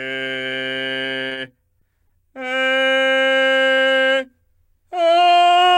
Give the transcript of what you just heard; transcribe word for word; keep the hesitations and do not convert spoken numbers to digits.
(no speech)